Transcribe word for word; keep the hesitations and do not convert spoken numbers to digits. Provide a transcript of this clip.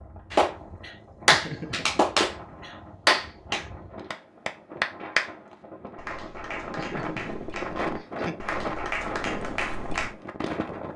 (no speech)